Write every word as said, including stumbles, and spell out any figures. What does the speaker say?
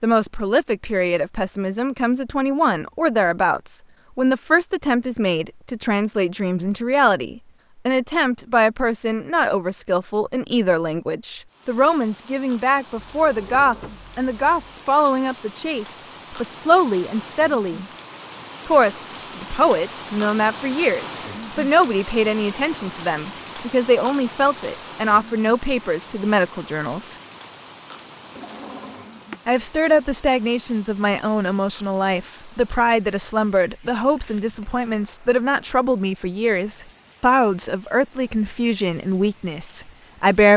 The most prolific period of pessimism comes at twenty-one, or thereabouts, when the first attempt is made to translate dreams into reality, an attempt by a person not over-skillful in either language. The Romans giving back before the Goths, and the Goths following up the chase, but slowly and steadily. Of course, the poets known that for years, but nobody paid any attention to them, because they only felt it and offered no papers to the medical journals. I have stirred up the stagnations of my own emotional life, the pride that has slumbered, the hopes and disappointments that have not troubled me for years, clouds of earthly confusion and weakness. I bear